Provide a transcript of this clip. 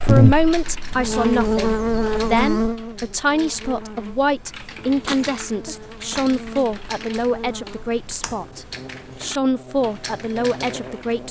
For a moment, I saw nothing. Then, a tiny spot of white incandescence shone forth at the lower edge of the great spot.